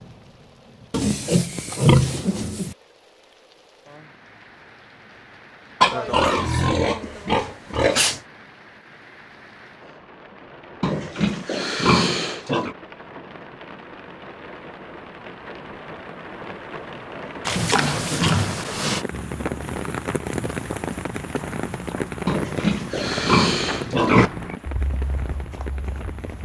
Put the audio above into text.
(no speech)